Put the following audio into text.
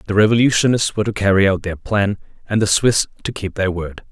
The revolutionists were to carry out their plan, and the Swiss to keep their word.